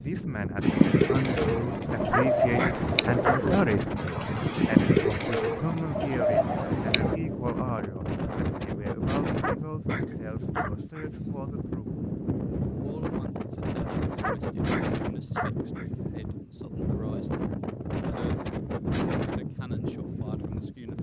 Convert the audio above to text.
This man has been understood, appreciated, and encouraged, and it was with common hearing and an equal ardor that they were about to devote themselves to a search for the truth. All at once its attention twisted to luminous specks straight ahead on the southern horizon. Deserted, and a cannon shot fired from the schooner